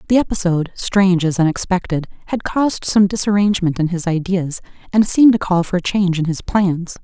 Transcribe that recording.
The episode, strange as unexpected, had caused some disarrangement in his ideas and seemed to call for a change in his plans.